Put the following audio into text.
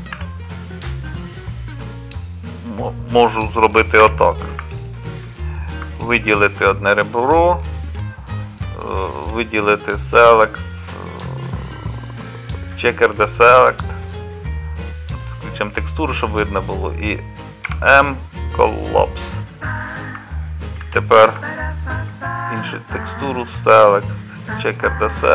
Можу зробити отак. Виділити одне ребро, виділити Select, Checker the Select. Включимо текстуру, щоб видно було. І M-Collapse. Тепер іншу текстуру Select, Checker the Select.